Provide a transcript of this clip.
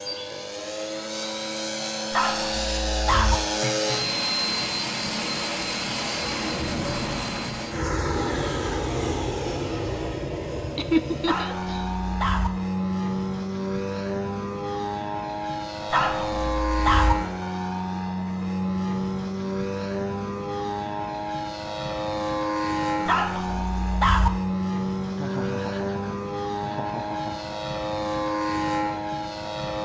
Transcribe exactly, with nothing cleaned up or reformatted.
(no speech)